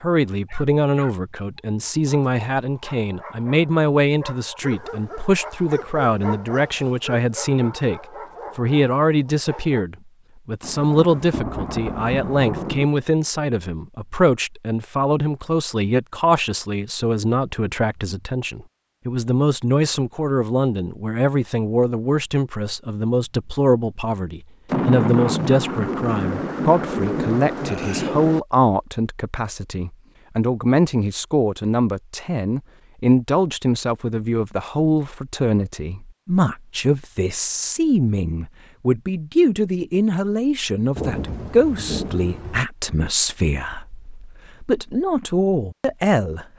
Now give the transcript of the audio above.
Hurriedly putting on an overcoat and seizing my hat and cane, I made my way into the street and pushed through the crowd in the direction which I had seen him take, for he had already disappeared. With some little difficulty, I at length came within sight of him, approached, and followed him closely yet cautiously so as not to attract his attention. It was the most noisome quarter of London, where everything wore the worst impress of the most deplorable poverty and of the most desperate crime. Godfrey collected his whole art and capacity, and augmenting his score to number 10, indulged himself with a view of the whole fraternity. Much of this seeming would be due to the inhalation of that ghostly atmosphere. But not all. L